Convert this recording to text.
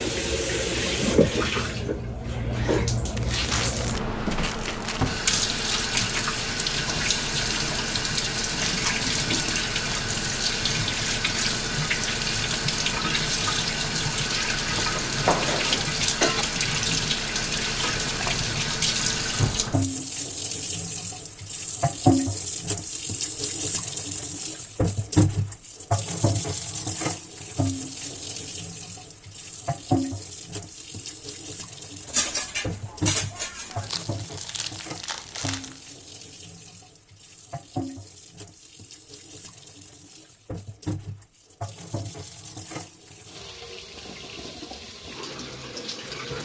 (no speech)